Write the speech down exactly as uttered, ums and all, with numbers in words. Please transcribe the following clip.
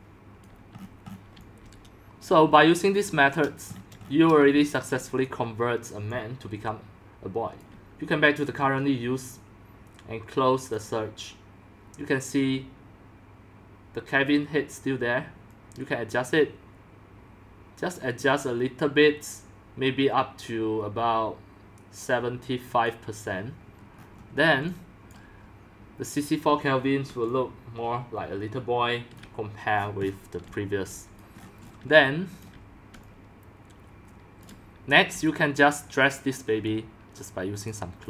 So by using these methods, you already successfully convert a man to become a boy. You can back to the currently used and close the search. You can see the Kevin head still there. You can adjust it. Just adjust a little bit, maybe up to about seventy-five percent. Then the C C four Kelvins will look more like a little boy compared with the previous. Then next you can just dress this baby just by using some clothes.